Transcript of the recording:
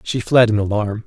She fled in alarm.